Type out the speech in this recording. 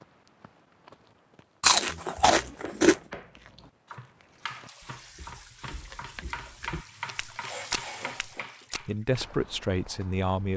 In desperate straits in the army